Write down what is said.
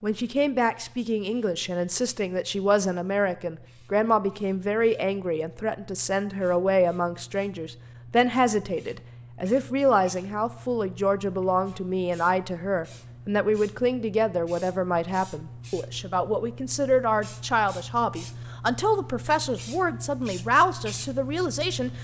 When she came back speaking English and insisting that she was an American, Grandma became very angry and threatened to send her away among strangers, then hesitated, as if realizing how fully Georgia belonged to me and I to her, and that we would cling together whatever might happen. About what we considered our childish hobbies, until the professor's word suddenly roused us to the realization